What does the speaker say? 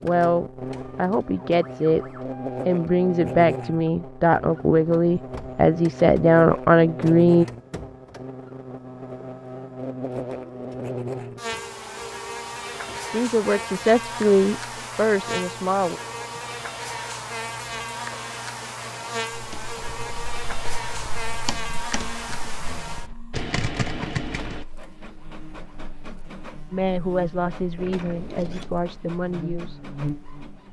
Well, I hope he gets it and brings it back to me, thought Uncle Wiggily, as he sat down on a green. Things have worked successfully first in a small way. Man who has lost his reason as he watched the money use.